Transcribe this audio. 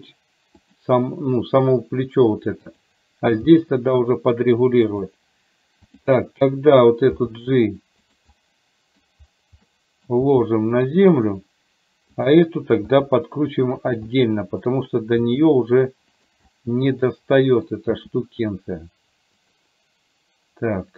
само плечо вот это. А здесь тогда уже подрегулировать. Так, тогда вот этот G ложим на землю, а эту тогда подкручиваем отдельно, потому что до нее уже не достает эта штукенция. Так.